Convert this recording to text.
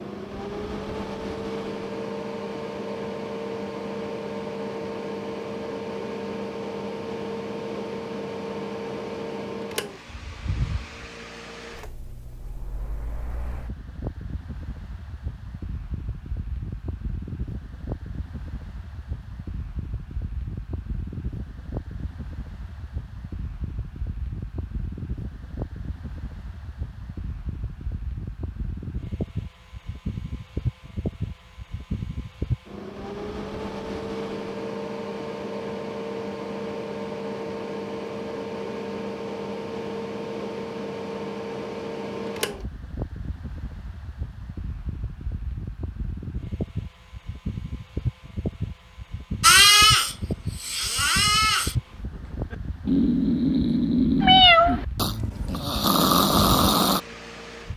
Meow.